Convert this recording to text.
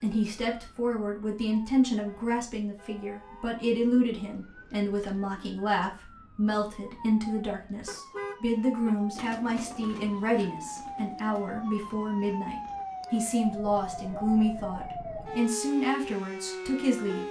and he stepped forward with the intention of grasping the figure, but it eluded him, and with a mocking laugh, melted into the darkness. Bid the grooms have my steed in readiness an hour before midnight. He seemed lost in gloomy thought, and soon afterwards took his leave.